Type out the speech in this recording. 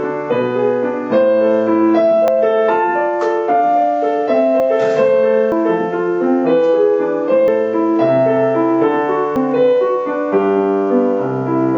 (no speech)